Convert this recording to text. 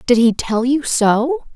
Did he tell you so?